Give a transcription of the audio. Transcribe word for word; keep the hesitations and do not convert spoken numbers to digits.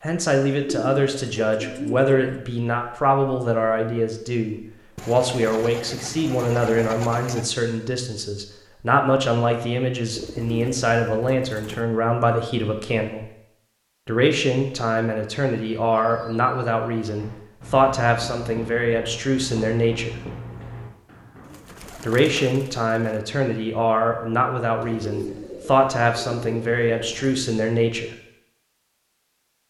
Hence I leave it to others to judge whether it be not probable that our ideas do, whilst we are awake, succeed one another in our minds at certain distances, not much unlike the images in the inside of a lantern turned round by the heat of a candle. Duration, time, and eternity are, not without reason, thought to have something very abstruse in their nature. Duration, time, and eternity are, not without reason, thought to have something very abstruse in their nature.